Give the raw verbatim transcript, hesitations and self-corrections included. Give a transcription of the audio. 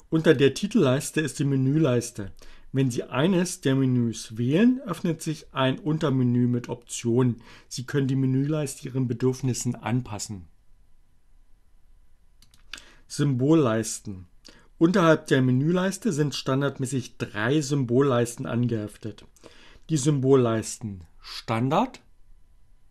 Unter der Titelleiste ist die Menüleiste. Wenn Sie eines der Menüs wählen, öffnet sich ein Untermenü mit Optionen. Sie können die Menüleiste Ihren Bedürfnissen anpassen. Symbolleisten. Unterhalb der Menüleiste sind standardmäßig drei Symbolleisten angeheftet. Die Symbolleisten Standard,